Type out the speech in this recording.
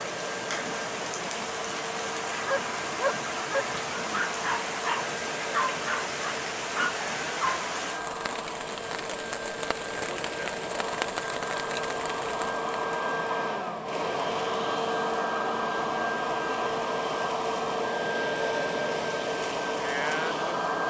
(no speech)